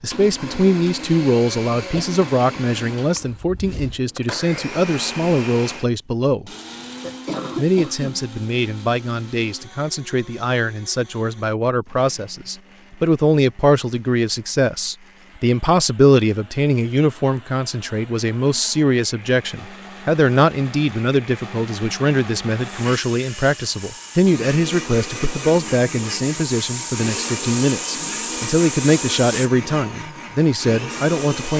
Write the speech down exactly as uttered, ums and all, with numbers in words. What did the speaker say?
The space between these two rolls allowed pieces of rock measuring less than fourteen inches to descend to other smaller rolls placed below. Many attempts had been made in bygone days to concentrate the iron in such ores by water processes, but with only a partial degree of success. The impossibility of obtaining a uniform concentrate was a most serious objection, had there not indeed been other difficulties which rendered this method commercially impracticable. He continued at his request to put the balls back in the same position for the next fifteen minutes, until he could make the shot every time. Then he said, "I don't want to play